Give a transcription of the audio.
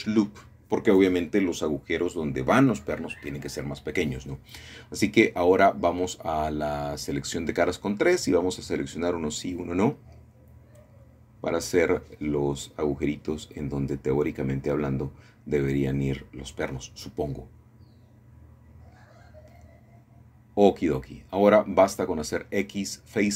loop, porque obviamente los agujeros donde van los pernos tienen que ser más pequeños, ¿no? Así que ahora vamos a la selección de caras con 3 y vamos a seleccionar uno sí, uno no, para hacer los agujeritos en donde teóricamente hablando deberían ir los pernos, supongo. Okidoki. Ahora basta con hacer X face